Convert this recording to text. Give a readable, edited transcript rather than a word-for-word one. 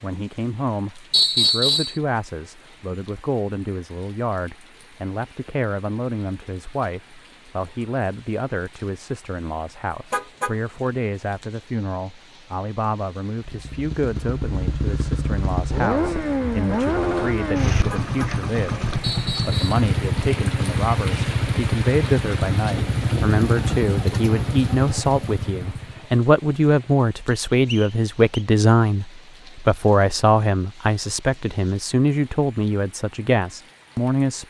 When he came home, he drove the 2 asses, loaded with gold, into his little yard, and left the care of unloading them to his wife, while he led the other to his sister-in-law's house. 3 or 4 days after the funeral, Ali Baba removed his few goods openly to his sister-in-law's house, in which it was agreed that he should in future live. But the money he had taken from the robbers he conveyed thither by night. Remember, too, that he would eat no salt with you, and what would you have more to persuade you of his wicked design? Before I saw him, I suspected him as soon as you told me you had such a guess. Morning is